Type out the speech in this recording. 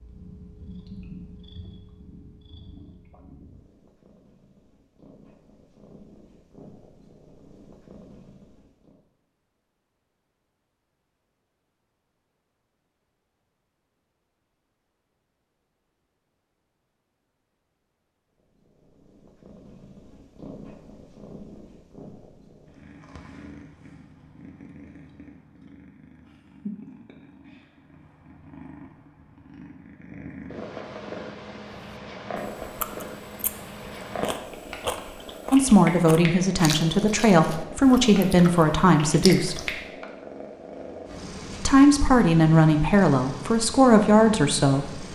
Once more devoting his attention to the trail from which he had been for a time seduced. Times parting and running parallel for a score of yards or so,